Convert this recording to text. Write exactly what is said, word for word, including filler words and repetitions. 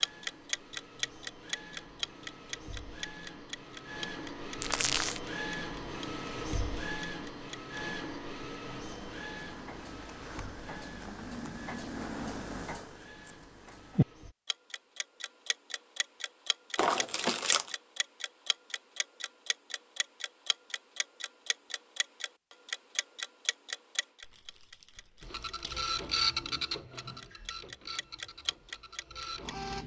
(no speech)